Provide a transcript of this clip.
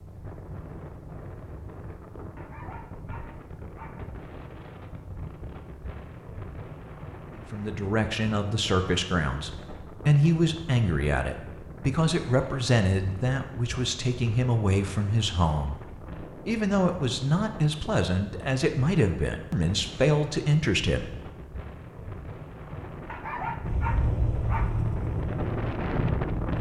From the direction of the circus grounds, and he was angry at it, because it represented that which was taking him away from his home. Even though it was not as pleasant as it might have been, performance failed to interest him.